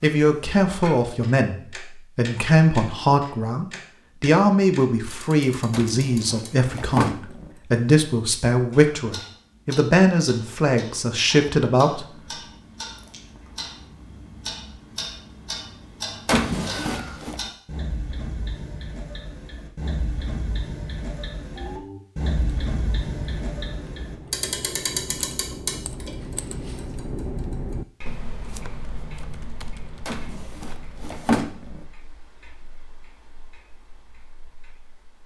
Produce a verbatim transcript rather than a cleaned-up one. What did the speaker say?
If you are careful of your men and camp on hard ground, the army will be free from disease of every kind, and this will spell victory. If the banners and flags are shifted about,